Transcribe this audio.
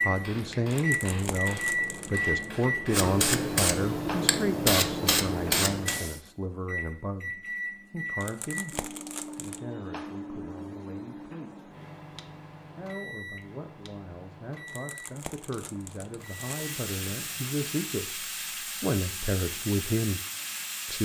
Todd didn't say anything, though, but just porked it onto the platter and scraped off some fried rice and a sliver and a bug and carved it in and generously put it on the lady's plate. How or by what wiles Half-Fox got the turkeys out of the high butternut is a secret. One that perished with him.